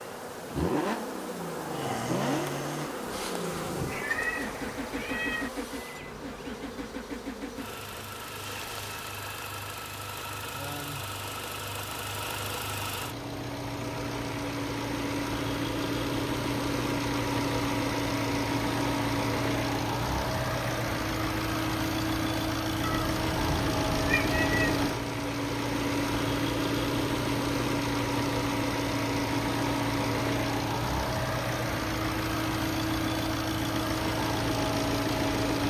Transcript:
(no speech)